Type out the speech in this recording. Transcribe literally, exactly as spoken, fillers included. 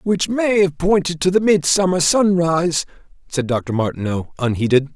"Which may have pointed to the midsummer sunrise," said Doctor Martineau, unheeded.